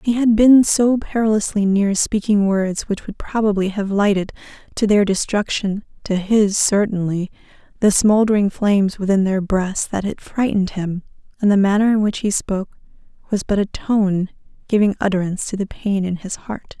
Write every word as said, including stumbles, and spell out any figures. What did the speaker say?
He had been so perilously near speaking words which would probably have lighted, to their destruction, to his certainly, the smouldering flames within their breasts, that it frightened him, and the manner in which he spoke was but a tone giving utterance to the pain in his heart.